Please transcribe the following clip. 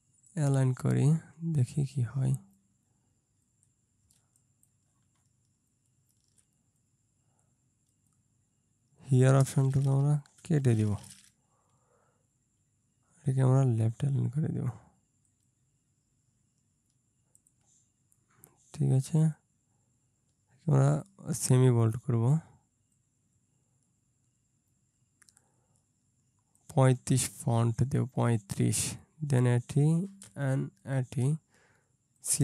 Align করি, দেখি কি হয়। হিয়ার অপশনটাকে আমরা কেটে দিব, এটাকে আমরা লেফট অ্যালাইন করে দেব। ঠিক আছে, আমরা সেমি বোল্ড করব। 35 ফন্ট দেব, 35, দেন এটি